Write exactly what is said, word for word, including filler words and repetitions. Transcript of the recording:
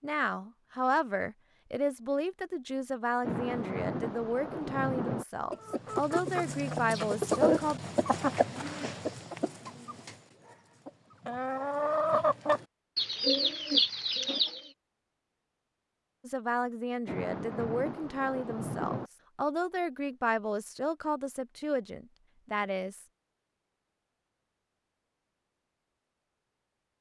Now, however, it is believed that the Jews of Alexandria did the work entirely themselves, although their Greek Bible is still called of Alexandria did the work entirely themselves, although their Greek Bible is still called the Septuagint, that is,